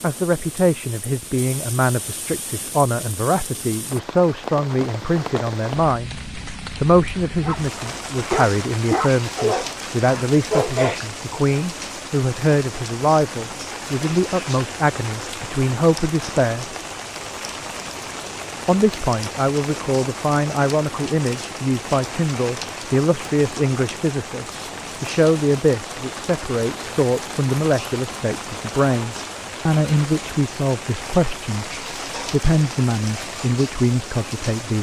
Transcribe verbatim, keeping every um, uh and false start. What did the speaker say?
as the reputation of his being a man of the strictest honour and veracity was so strongly imprinted on their minds, the motion of his admittance was carried in the affirmative, without the least opposition. The Queen, who had heard of his arrival, was in the utmost agony between hope and despair. On this point I will recall the fine ironical image used by Tyndall, the illustrious English physicist, to show the abyss which separates thought from the molecular states of the brain. The manner in which we solve this question depends the manner in which we must cogitate these.